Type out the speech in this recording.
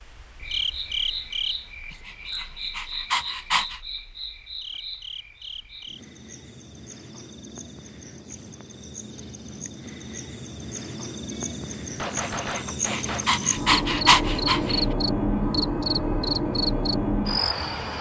(no speech)